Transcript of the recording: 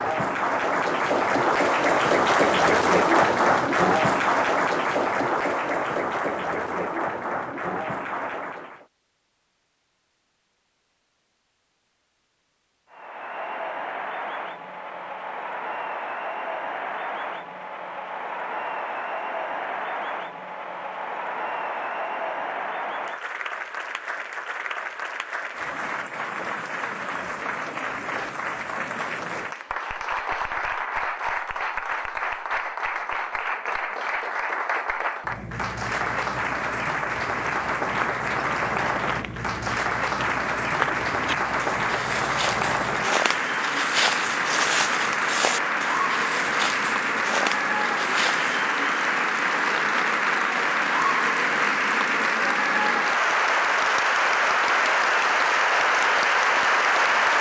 (no speech)